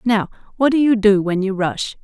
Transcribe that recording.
Now, what do you do when you rush?